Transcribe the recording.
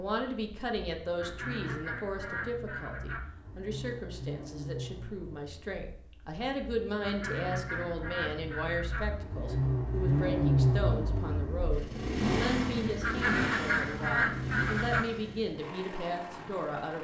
wanted to be cutting at those trees in the forest of difficulty, under circumstances that should prove my strength. I had a good mind to ask an old man in wire spectacles, who was breaking stones upon the road, to lend me his hammer for a little while, and let me begin to beat a path to Dora out of